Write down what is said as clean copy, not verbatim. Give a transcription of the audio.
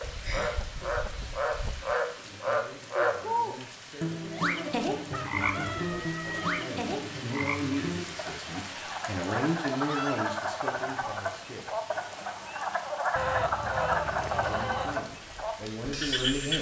And arrange and rearrange the sculpting files here. They wanted to learn the